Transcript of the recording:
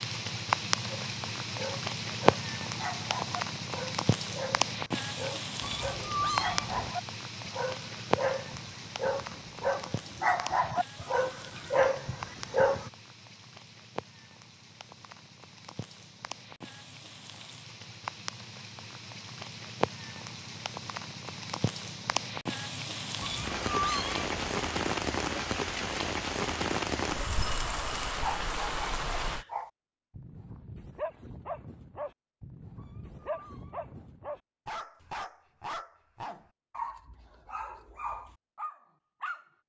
(no speech)